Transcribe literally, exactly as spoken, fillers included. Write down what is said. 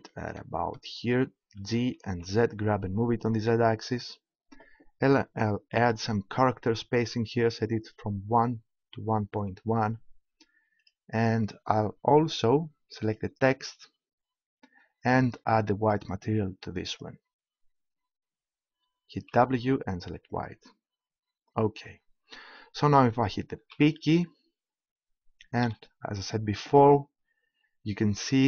at about here, G and Z, grab and move it on the Z axis. L, I'll add some character spacing here, set it from one to one point one, and I'll also select the text and add the white material to this one. Hit W and select white. Okay, so now if I hit the P key, and as I said before, you can see